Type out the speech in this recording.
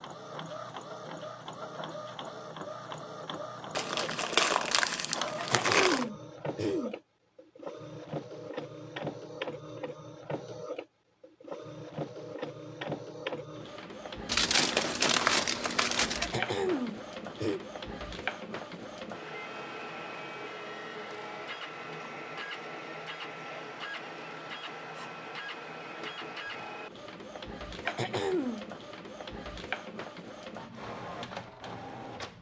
(no speech)